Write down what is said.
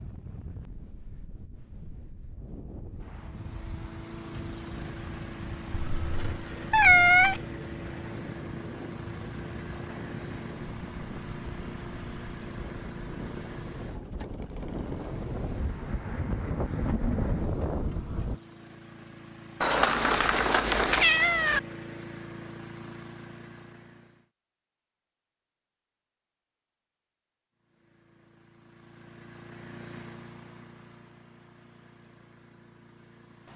(no speech)